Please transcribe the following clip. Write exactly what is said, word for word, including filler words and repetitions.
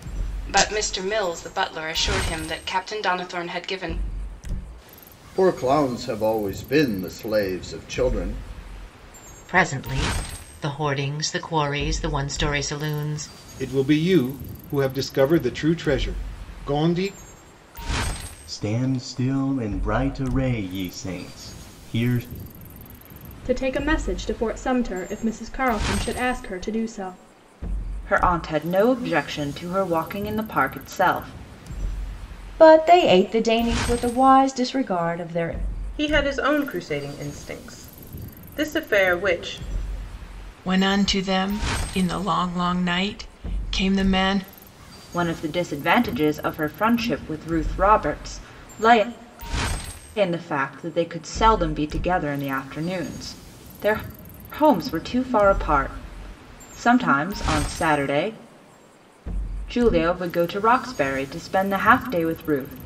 But Mister Mills, the butler, assured him that Captain Donnithorne had given... Poor clowns have always been the slaves of children. Presently, the hoardings, the quarries, the one-story saloons. It will be you who have discovered the true treasure. Gondy? Stand still in bright array, ye saints. Here's... To take a message to Fort Sumter if Missus Carleton should ask her to do so. Her aunt had no objection to her walking in the park itself. But they ate the dainties with a wise disregard of their... He had his own crusading instincts. This affair which... When unto them, in the long, long night, came the men... One of the disadvantages of her friendship with Ruth Roberts lay in the fact that they could seldom be together in the afternoons. Their homes were too far apart. Sometimes, on Saturday, Julia would go to Roxbury to spend the half-day with Ruth,